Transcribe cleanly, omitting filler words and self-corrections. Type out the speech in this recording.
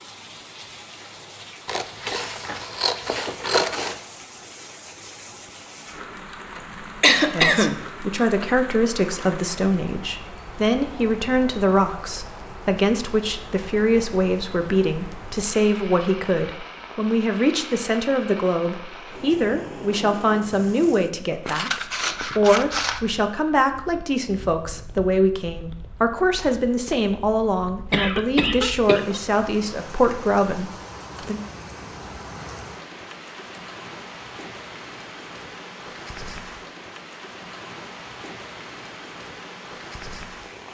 which are the characteristics of the Stone Age. Then he returned to the rocks, against which the furious waves were beating, to save what he could. When we have reached the center of the globe, either we shall find some new way to get back, or we shall come back like decent folks, the way we came. Our course has been the same all along, and I believe this shore is southeast of Port Gräuben.